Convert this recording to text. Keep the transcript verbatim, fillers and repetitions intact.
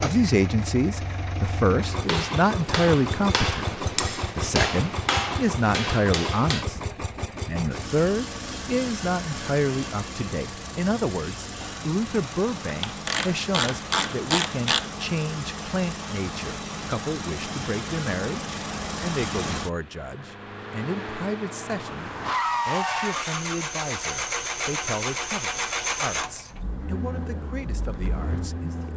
Of these agencies, the first is not entirely competent, the second is not entirely honest, and the third is not entirely up to date. In other words, Luther Burbank has shown us that we can change plant nature. A couple wish to break their marriage, and they go before a judge, and in private session, as to a friendly advisor, they tell their troubles. Arts. And one of the greatest of the arts is the